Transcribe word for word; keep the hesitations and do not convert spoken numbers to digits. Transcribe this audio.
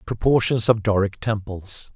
proportions of Doric temples.